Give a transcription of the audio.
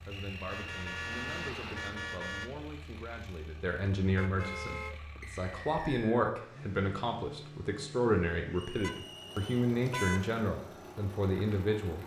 President Barbicane and the members of the gun club warmly congratulated their engineer Murchison. The Cyclopean work had been accomplished with extraordinary rapidity for human nature in general, and for the individual